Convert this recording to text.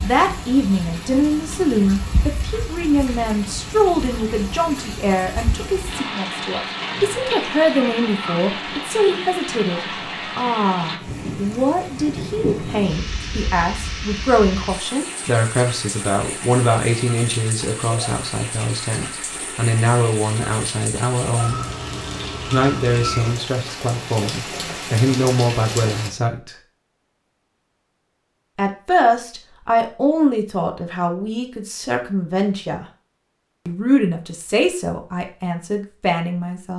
That evening at dinner in the saloon, the pea-green young man strolled in with a jaunty air and took his seat next to us. He seemed to have heard the name before, but so he hesitated. What did he paint? He asked, with growing caution. There are crevices about 18 inches across outside Bell's tent, and a narrow one outside our own. Tonight there is some stretched platform. I think no more bad weather in sight. At first, I only thought of how we could circumvent ya. Rude enough to say so, I answered, fanning myself.